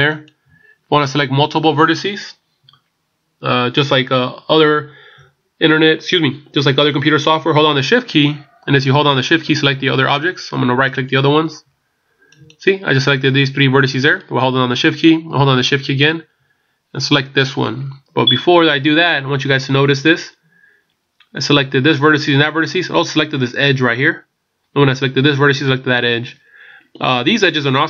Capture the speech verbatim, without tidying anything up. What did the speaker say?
there. You want to select multiple vertices, uh, just like uh, other internet, excuse me, just like other computer software. Hold on the shift key, and as you hold on the shift key, select the other objects. I'm going to right click the other ones. See, I just selected these three vertices there. We're holding on the shift key. I'll hold on the shift key again and select this one. But before I do that, I want you guys to notice this. I selected this vertices and that vertices. I also selected this edge right here. And when I selected this vertices, I selected that edge. Uh, these edges are not